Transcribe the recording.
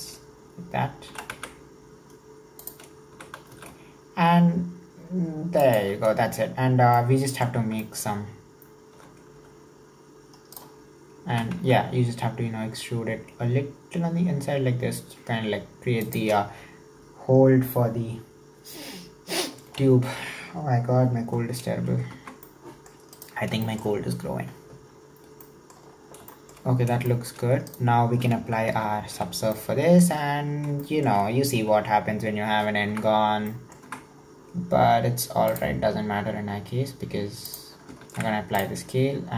like that, and there you go, that's it. And we just have to make some, and yeah, you just have to, you know, extrude it a little on the inside like this to kind of like create the hold for the tube. Oh my god, my cold is terrible. I think my cold is growing. Okay, that looks good. Now we can apply our subsurf for this, and you know, you see what happens when you have an end gone, but it's alright, doesn't matter in our case because I'm gonna apply the scale.